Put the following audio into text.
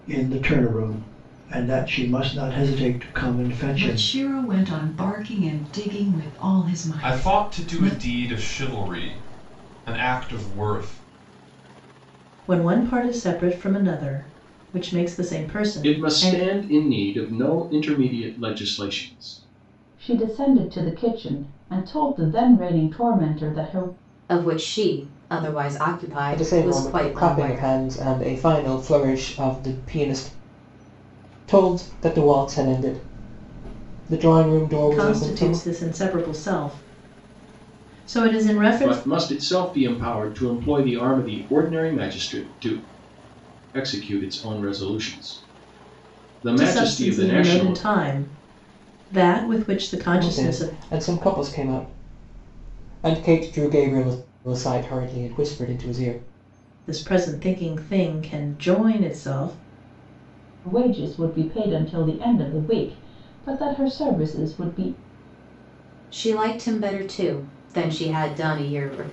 in the Turner room, and that she must not hesitate to come and fetch him. But Shiro went on barking and digging with all his might. I thought to do a deed of chivalry, an act of worth. When one part is separate from another, which makes the same person, it must stand in need of no intermediate legislations. She descended to the kitchen and told the then reigning tormentor that her, of which she, otherwise occupied, was quite clapping of hands and a final flourish of the pianist, told that the waltz had ended. The drawing room door was open. Constitutes this inseparable self. So it is in reference... But must itself be empowered to employ the arm of the ordinary magistrate to execute its own resolutions. The majesty of the national... in time, that with which the consciousness of... And some couples came out. And Kate drew Gabriel aside hurriedly and whispered into his ear. This present thinking thing can join itself. Wages would be paid until the end of the week, but that her services would be... She liked him better, too, than she had done a year before.